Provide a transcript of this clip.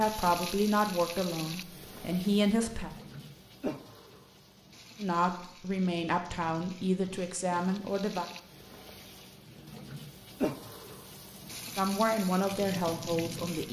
probably not work alone, and he and his pet not remain uptown either to examine or devour. Somewhere in one of their hellholes on the